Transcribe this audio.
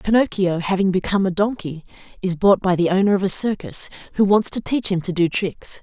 Pinocchio, having become a donkey, is bought by the owner of a circus who wants to teach him to do tricks.